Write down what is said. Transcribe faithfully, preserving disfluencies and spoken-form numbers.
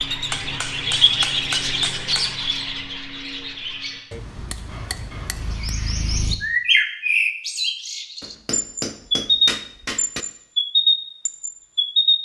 (no speech)